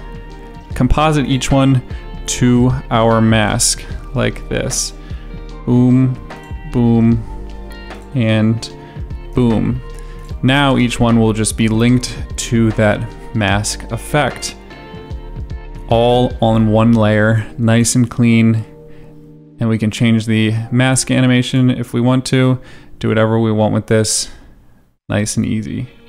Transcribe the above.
composite each one to our mask like this. Boom, boom, and boom. Now each one will just be linked to that mask effect. All on one layer, nice and clean. And we can change the mask animation if we want to. Do whatever we want with this. Nice and easy.